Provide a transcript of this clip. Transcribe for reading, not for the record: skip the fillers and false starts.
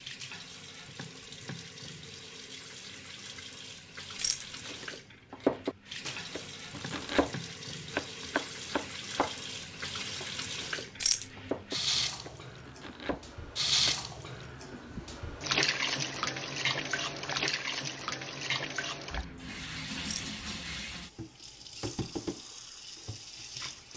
(no speech)